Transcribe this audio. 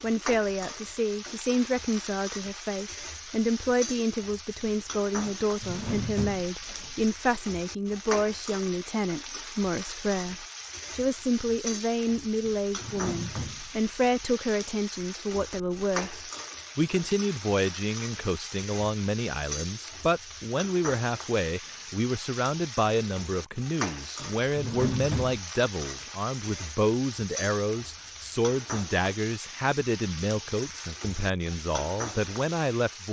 when fairly out to sea, she seemed reconciled to her fate, and employed the intervals between scolding her daughter and her maid in fascinating the boorish young lieutenant, Maurice Frere. She was simply a vain, middle-aged woman, and Frere took her attentions for what they were worth. We continued voyaging and coasting along many islands, but when we were halfway, we were surrounded by a number of canoes, wherein were men like devils, armed with bows and arrows, swords and daggers, habited in mail coats, and companions all, that when I left